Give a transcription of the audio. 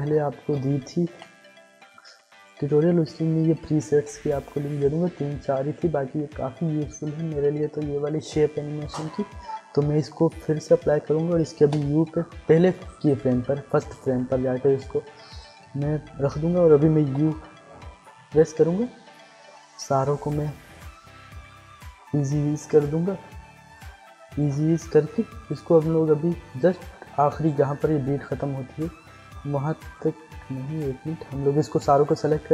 पहले आपको दी थी ट्यूटोरियल, उस लिंक में ये प्रीसेट्स की आपको लिंक दे दूँगा, 3-4 ही थी, बाकी ये काफ़ी यूज़फुल है मेरे लिए। तो ये वाली शेप एनिमेशन की, तो मैं इसको फिर से अप्लाई करूँगा और इसके अभी यू पे पहले की फ्रेम पर, फर्स्ट फ्रेम पर जाकर इसको मैं रख दूँगा और अभी मैं यू प्रेस करूँगा, सारों को मैं ईजी ईज कर दूँगा। ईजी ईज करके इसको हम लोग अभी जस्ट आखिरी जहाँ पर ये बीट ख़त्म होती है वहाँ तक नहीं, 1 मिनट, हम लोग इसको सारों को सेलेक्ट